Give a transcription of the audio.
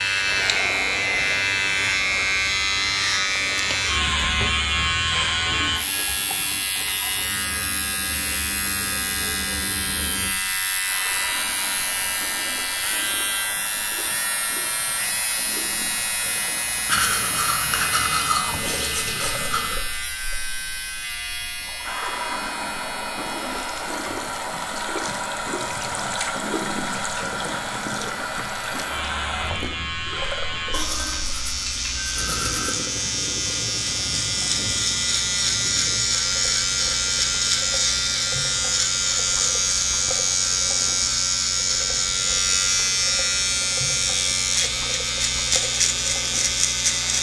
(no speech)